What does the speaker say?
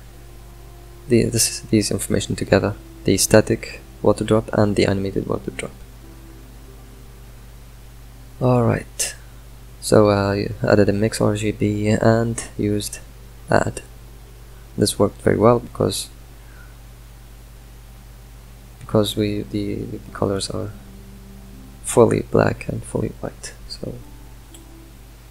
these information together, the static water drop and the animated water drop. Alright, so I added a mix RGB and used add. This worked very well because the colors are fully black and fully white. So